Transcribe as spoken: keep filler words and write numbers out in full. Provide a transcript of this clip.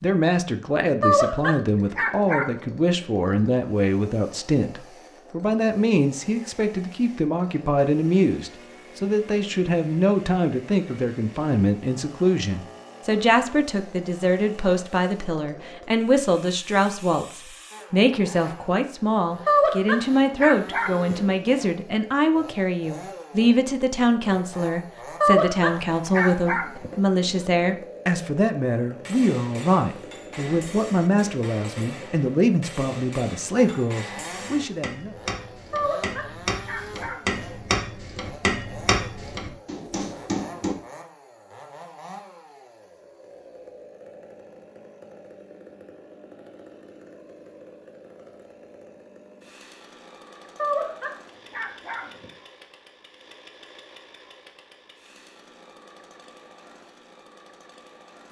Their master gladly supplied them with all they could wish for in that way without stint, for by that means he expected to keep them occupied and amused, so that they should have no time to think of their confinement and seclusion. So Jasper took the deserted post by the pillar and whistled the Strauss waltz. "Make yourself quite small, get into my throat, go into my gizzard, and I will carry you." "Leave it to the town councillor," said the town council with a malicious air. "As for that matter, we are all right, for with what my master allows me, and the leavings brought me by the slave girls, we should have enough."